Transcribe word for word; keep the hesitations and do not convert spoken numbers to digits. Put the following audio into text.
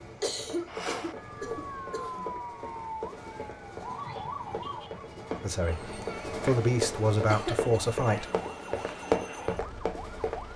Sorry. For the beast was about to force a fight.